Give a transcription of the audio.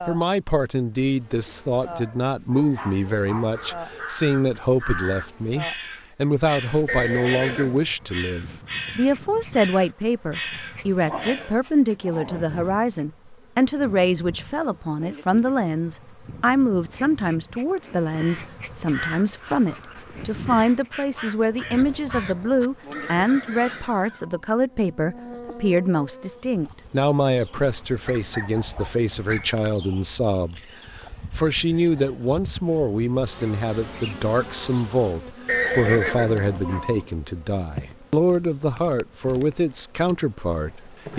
For my part, indeed, this thought did not move me very much, seeing that hope had left me, and without hope I no longer wished to live. The aforesaid white paper, erected perpendicular to the horizon, and to the rays which fell upon it from the lens, I moved sometimes towards the lens, sometimes from it, to find the places where the images of the blue and red parts of the colored paper appeared most distinct. Now Maya pressed her face against the face of her child and sobbed, for she knew that once more we must inhabit the darksome vault where her father had been taken to die. Lord of the heart, for with its counterpart,